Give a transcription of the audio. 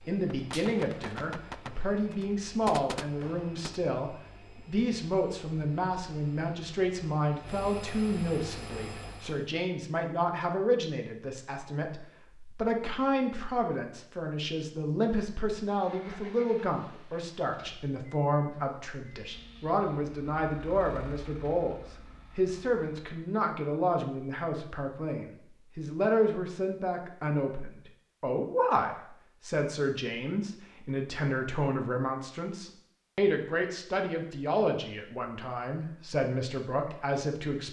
In the beginning of dinner, the party being small and the room still, these motes from the masculine magistrate's mind fell too noticeably. Sir James might not have originated this estimate, but a kind providence furnishes the limpest personality with a little gum or starch in the form of tradition. Rawdon was denied the door by Mr. Bowles. His servants could not get a lodgment in the house at Park Lane. His letters were sent back unopened. "Oh, why?" said Sir James, in a tender tone of remonstrance. "Made a great study of theology at one time," said Mr. Brooke, as if to explain